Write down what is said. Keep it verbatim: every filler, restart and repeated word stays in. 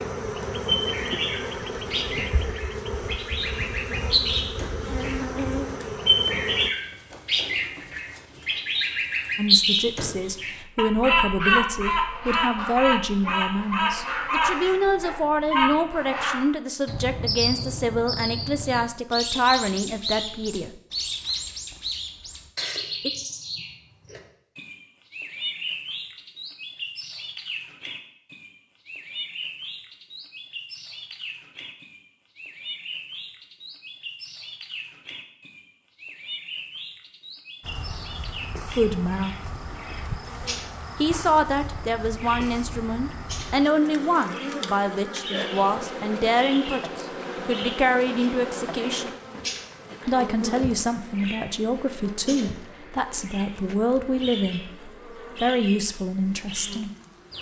And the gypsies, who in all probability would have very genial manners. The tribunals afforded no protection to the subject against the civil and ecclesiastical tyranny of that period. Good man. He saw that there was one instrument, and only one, by which this vast and daring project could be carried into execution. And I can tell you something about geography too. That's about the world we live in. Very useful and interesting.